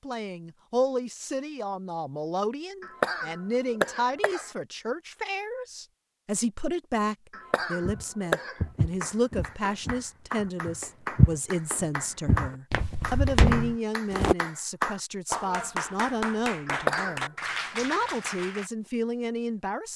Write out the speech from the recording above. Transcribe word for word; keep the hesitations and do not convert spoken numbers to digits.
playing Holy City on the melodeon and knitting tidies for church fairs? As he put it back, their lips met, and his look of passionate tenderness was incense to her. The habit of meeting young men in sequestered spots was not unknown to her. The novelty was in feeling any embarrassment